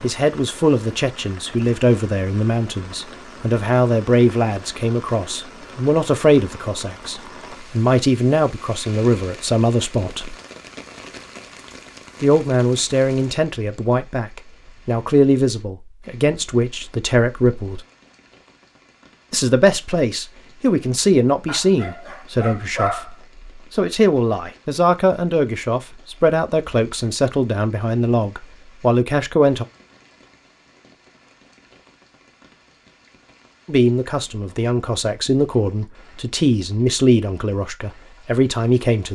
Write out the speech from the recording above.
His head was full of the Chechens who lived over there in the mountains, and of how their brave lads came across, and were not afraid of the Cossacks, and might even now be crossing the river at some other spot. The old man was staring intently at the white back, now clearly visible, against which the Terek rippled. "This is the best place. Here we can see and not be seen," said Ergushov. "So it's here we'll lie." Nazarka and Ergushov spread out their cloaks and settled down behind the log, while Lukashka went on. Been the custom of the young Cossacks in the cordon to tease and mislead Uncle Eroshka every time he came to